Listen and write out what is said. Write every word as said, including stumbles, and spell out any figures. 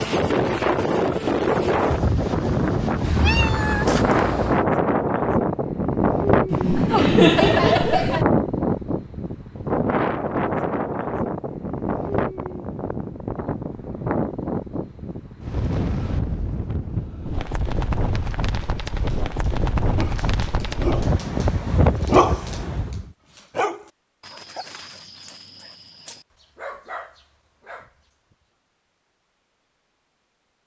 (no speech)